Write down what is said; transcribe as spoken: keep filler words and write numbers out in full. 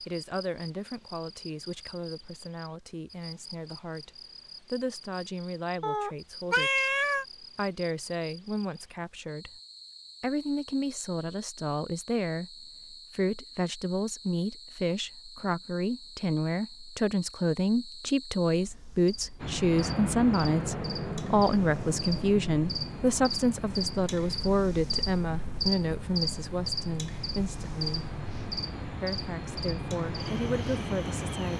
It is other and different qualities which color the personality and ensnare the heart, though the stodgy and reliable traits hold it. I dare say, when once captured. Everything that can be sold at a stall is there. Fruit, vegetables, meat, fish, crockery, tinware, children's clothing, cheap toys, boots, shoes, and sunbonnets, all in reckless confusion. The substance of this letter was forwarded to Emma in a note from Missus Weston, instantly. Fairfax, therefore, that he would prefer the society